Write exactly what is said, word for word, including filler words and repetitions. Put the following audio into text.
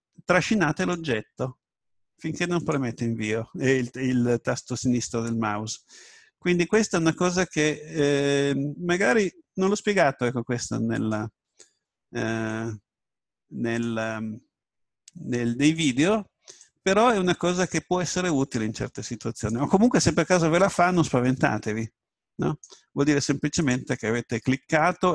trascinate l'oggetto finché non premete invio, e il, il tasto sinistro del mouse. Quindi questa è una cosa che eh, magari non l'ho spiegato, ecco, questo nella, eh, nel, nel, nei video, però è una cosa che può essere utile in certe situazioni. O comunque, se per caso ve la fa, non spaventatevi, no? Vuol dire semplicemente che avete cliccato